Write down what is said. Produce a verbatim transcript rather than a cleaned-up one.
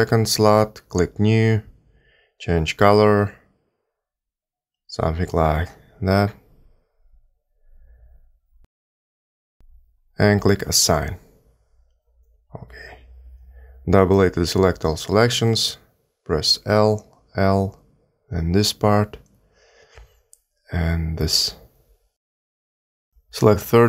Second slot, click new, change color, something like that, and click assign. Okay. Double A to select all selections, press L, L, and this part, and this. Select third